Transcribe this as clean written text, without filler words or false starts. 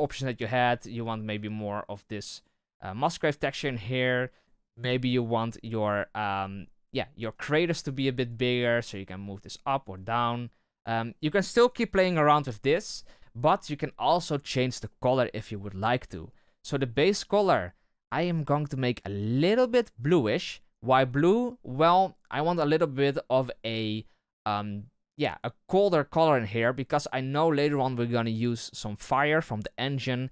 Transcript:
options that you had. You want maybe more of this Musgrave texture in here. Maybe you want your your craters to be a bit bigger, so you can move this up or down. You can still keep playing around with this, but you can also change the color if you would like to. So the base color, I am going to make a little bit bluish. Why blue? Well, I want a little bit of a colder color in here, because I know later on we're gonna use some fire from the engine